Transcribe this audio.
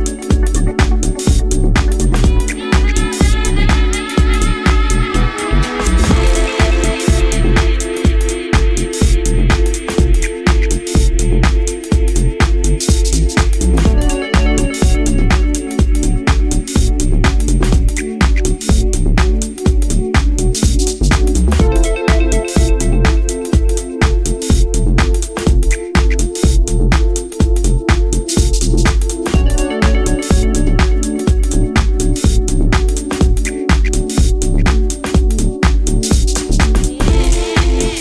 (no speech)